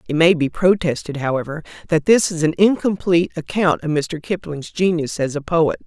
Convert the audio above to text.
It may be protested, however, that this is an incomplete account of Mr. Kipling's genius as a poet.